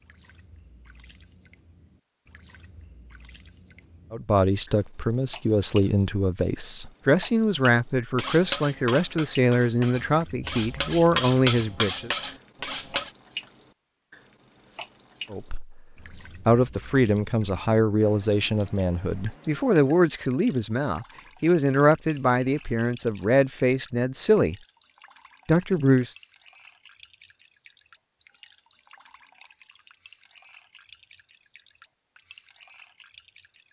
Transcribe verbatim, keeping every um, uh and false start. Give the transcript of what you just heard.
Body stuck promiscuously into a vase. Dressing was rapid, for Chris, like the rest of the sailors in the tropic heat, wore only his breeches. Hope. Out of the freedom comes a higher realization of manhood. Before the words could leave his mouth, he was interrupted by the appearance of red-faced Ned Silly. Doctor Bruce...